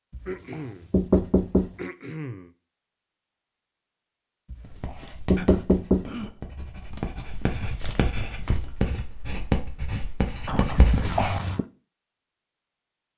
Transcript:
(no speech)